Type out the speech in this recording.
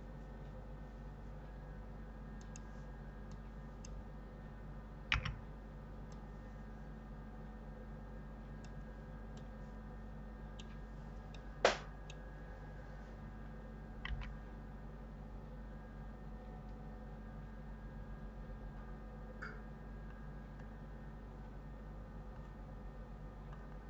(no speech)